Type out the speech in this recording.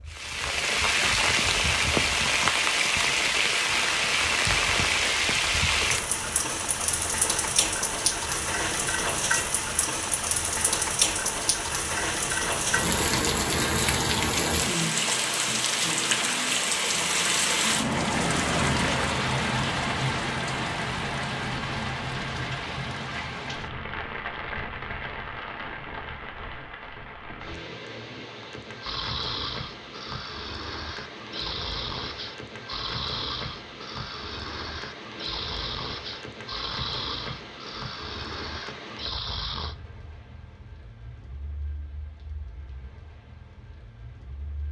(no speech)